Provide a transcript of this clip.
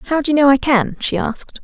"How do you know I can?" she asked.